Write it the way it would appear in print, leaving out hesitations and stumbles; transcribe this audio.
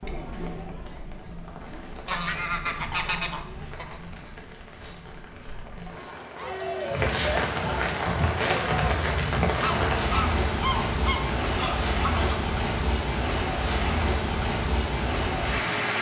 (no speech)